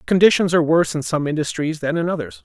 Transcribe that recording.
Conditions are worse in some industries than in others.